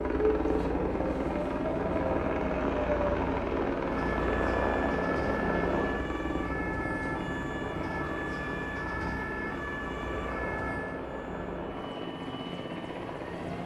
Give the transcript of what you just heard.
(no speech)